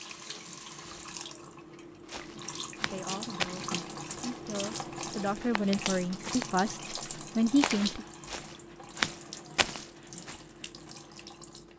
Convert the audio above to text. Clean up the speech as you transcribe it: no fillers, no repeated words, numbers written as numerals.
They all broke. And still, the doctor wouldn't worry because when he came to